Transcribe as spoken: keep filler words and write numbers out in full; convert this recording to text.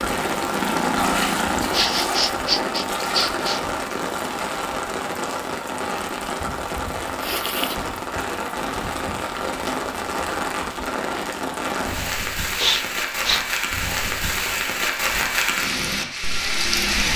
(no speech)